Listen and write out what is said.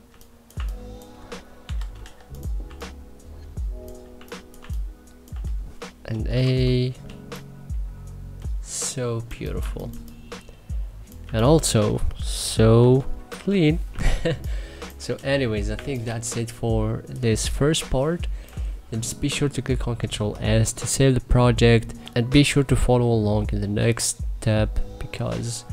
An A. So beautiful. And also so clean. So anyways, I think that's it for this first part. And just be sure to click on Ctrl S to save the project, and be sure to follow along in the next step, because